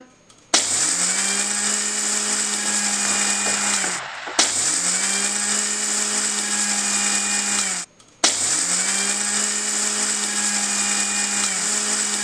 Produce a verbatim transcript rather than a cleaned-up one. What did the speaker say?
(no speech)